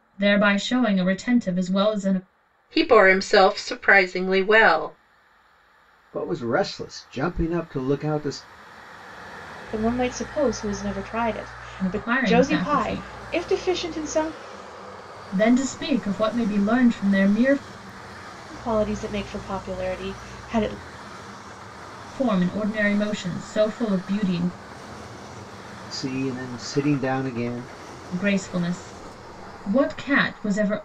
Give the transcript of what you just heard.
thereby showing a retentive as well as an... He bore himself surprisingly well, but was restless, jumping up to look out this... And one might suppose who has never tried it. But Josie Pye, if deficient in some... Then to speak of what may be learned from their mere... qualities that make for popularity, had it... form in ordinary motions so full of beauty and... See, and then sitting down again. Gracefulness. What cat was ever...